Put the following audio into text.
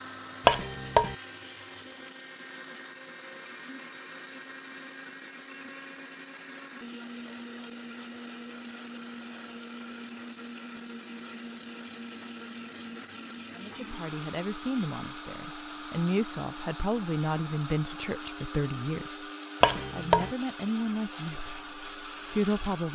No party had ever seen the monastery, and Miusov had probably not even been to church for 30 years. "I've never met anyone like you, Fyodor Pavlovitch,"